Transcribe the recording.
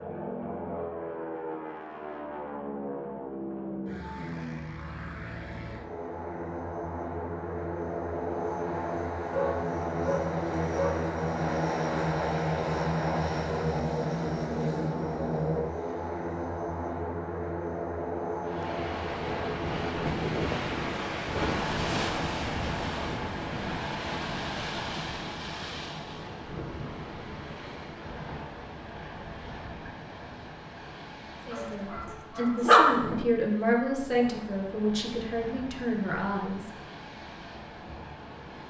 And the sun appeared a marvellous sight to her from which she could hardly turn her eyes.